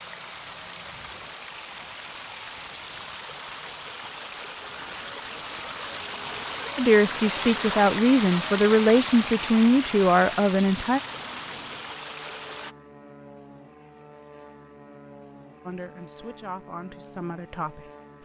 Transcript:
Dearest, you speak without reason, for the relations between you two are of an entire and switch off onto some other topic.